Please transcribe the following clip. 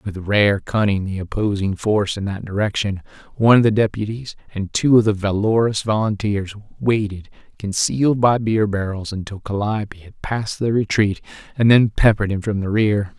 with rare cunning the opposing force in that direction. One of the deputies and 2 of the valorous volunteers waited, concealed by beer barrels, until Calliope had passed the retreat, and then peppered him from the rear.